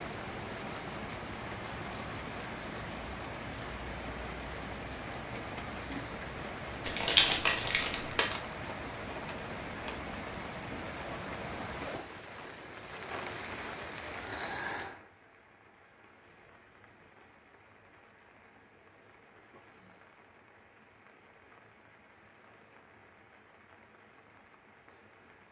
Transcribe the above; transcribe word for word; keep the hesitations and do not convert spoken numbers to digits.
(no speech)